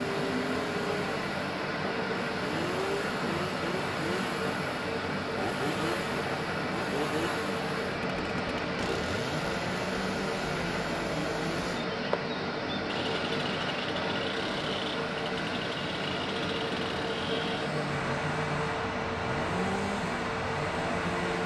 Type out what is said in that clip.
(no speech)